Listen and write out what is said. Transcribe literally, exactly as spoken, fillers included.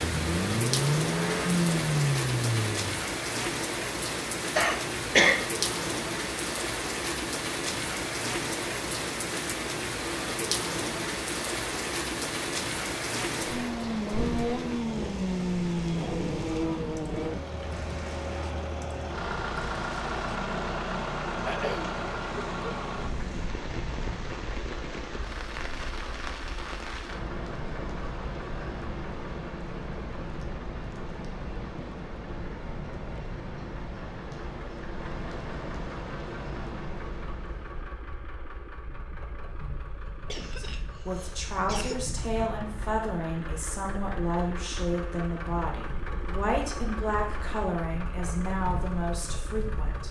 With trousers, tail, and feathering is somewhat lighter shade than the body. White and black coloring is now the most frequent.